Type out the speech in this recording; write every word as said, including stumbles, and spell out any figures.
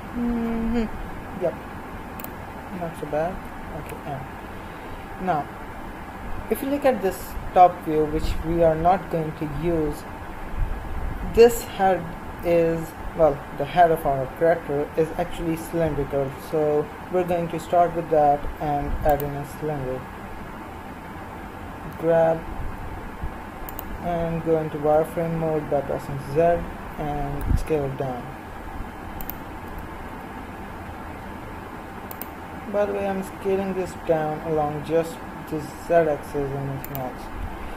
Mm-hmm. Yep. Not so bad. Okay. And now, if you look at this top view, which we are not going to use, this head is, well, the head of our character is actually cylindrical, so we're going to start with that and add in a cylinder. Grab and go into wireframe mode by pressing Z and scale it down. By the way, I'm scaling this down along just this Z axis and nothing else.